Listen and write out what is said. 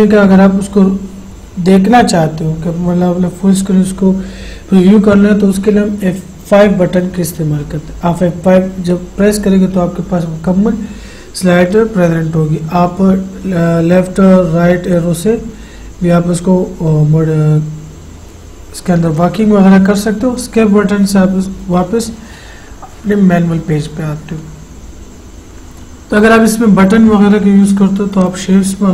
अगर आप उसको देखना चाहते हो कि मतलब फुल स्क्रीन उसको रिव्यू करना है तो उसके लिए हम F5 बटन का इस्तेमाल करते हैं। आप F5 जब प्रेस करेंगे तो आपके पास मुकम्मल स्लाइडर प्रेजेंट होगी। आप लेफ्ट और राइट एरो से भी आप उसको इसके अंदर वॉकिंग वगैरह कर सकते हो। स्केप बटन से आप वापस अपने मैनुअल पेज पे आते हो। तो अगर आप इसमें बटन वगैरह का यूज़ करते हो तो आप शेप्स